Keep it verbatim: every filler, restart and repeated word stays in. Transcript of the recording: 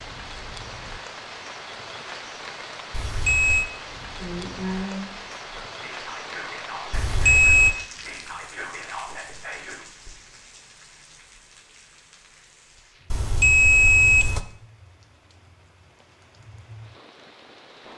(no speech)